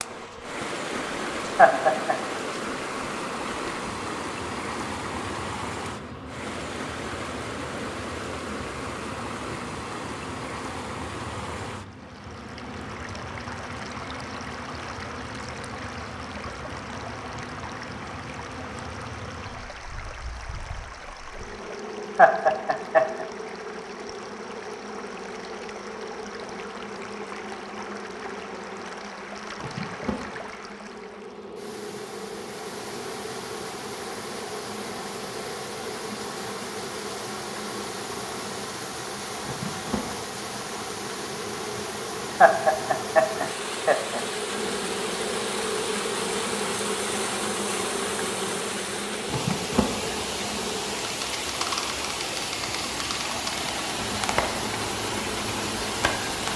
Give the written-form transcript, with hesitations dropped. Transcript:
(no speech)